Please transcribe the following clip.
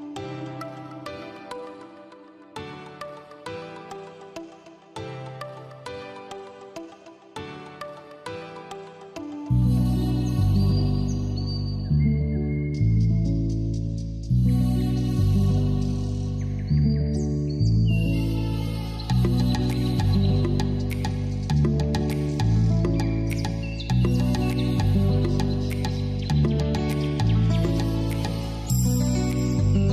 (no speech)